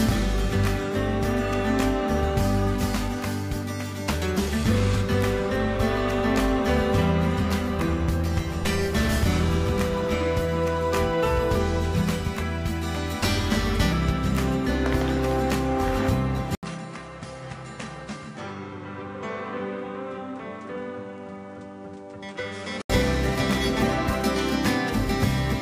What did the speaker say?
(no speech)